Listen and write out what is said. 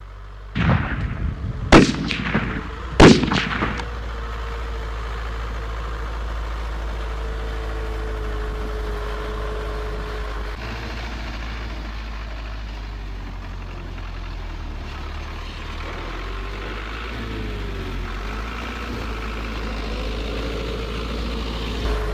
(no speech)